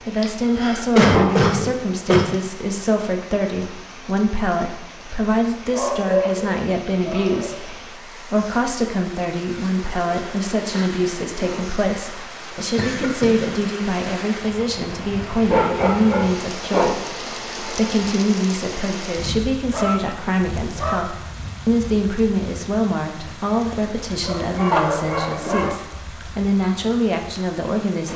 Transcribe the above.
The best anti-soil under these circumstances is sulfur 30, 1 pellet, provided this drug has not yet been abused, or causticum 30, 1 pellet, if such an abuse has taken place. It should be considered a duty by every physician to be acquainted with the new means of cure. The continued use of purgatives should be considered a crime against health. As soon as the improvement is well marked, all repetition of the medicine should cease, and the natural reaction of the organism